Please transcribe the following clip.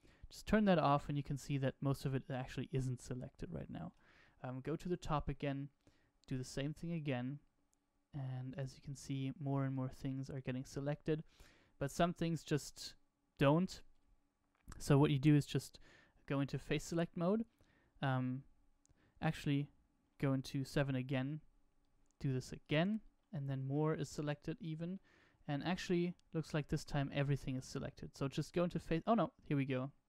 Just turn that off and you can see that most of it actually isn't selected right now. Go to the top again, do the same thing again, and as you can see, more and more things are getting selected, but some things just don't. So what you do is just go into face select mode, actually go into 7 again, do this again, and then more is selected even, and actually looks like this time everything is selected. So just go into face, oh no, here we go,